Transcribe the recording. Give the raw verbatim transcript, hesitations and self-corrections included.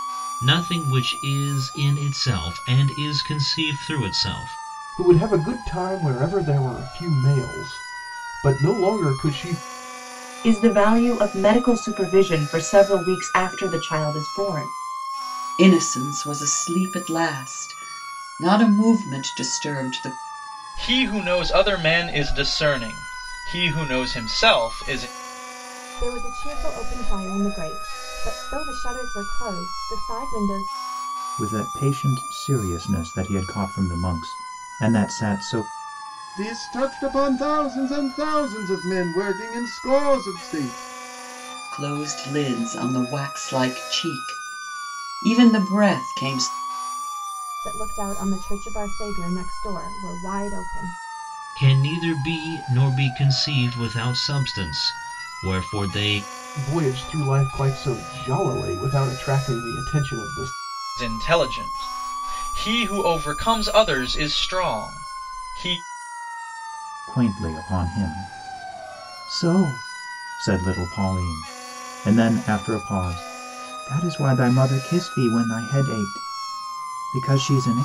nothing which is in itself and is conceived through itself. Who would have a good time wherever there were a few males, but no longer could she... Is the value of medical supervision for several weeks after the child is born. Innocence was asleep at last. Not a movement disturbed the... He who knows other men is discerning. He who knows himself is... There was a cheerful open fire in the grate, but though the shutters were closed, the side windows... With that patient seriousness that he had caught from the monks, and that sat so... This touched upon thousands and thousands of men working in scores of states. Closed lids on the wax-like cheek. Even the breath came... That looked out on the Church of Our Savior next door were wide open. Can neither be nor be conceived without substance, wherefore they... voyaged through life quite so jollily without attracting the attention of this... intelligent. He who overcomes others is strong. He... Quaintly upon him. So, said little Pauline, and then, after a pause, that is why thy mother kissed thee when thy head ached, because she is an